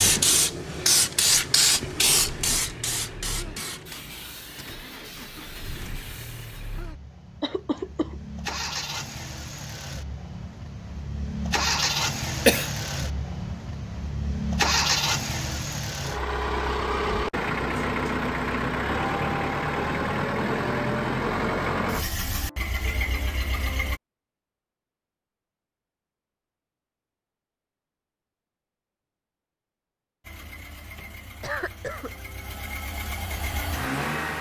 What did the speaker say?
(no speech)